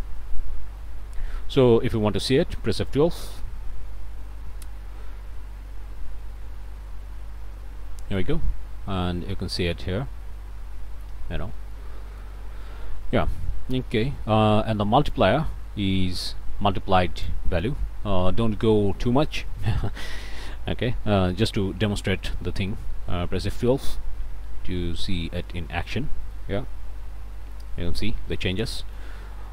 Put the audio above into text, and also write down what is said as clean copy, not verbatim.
So if you want to see it, press F12. Here we go, and you can see it here, you know. Yeah, okay. And the multiplier is multiplied value. Don't go too much. Okay, just to demonstrate the thing, press F12 to see it in action. Yeah, you can see the changes.